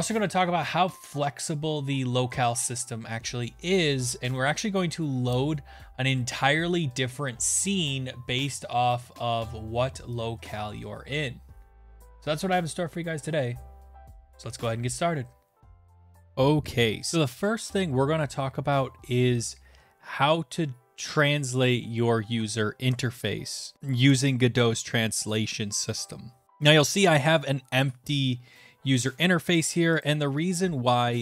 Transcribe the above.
Also going to talk about how flexible the locale system actually is, and we're actually going to load an entirely different scene based off of what locale you're in. So that's what I have in store for you guys today. So let's go ahead and get started. Okay, so the first thing we're going to talk about is how to translate your user interface using Godot's translation system. Now you'll see I have an empty user interface here, and the reason why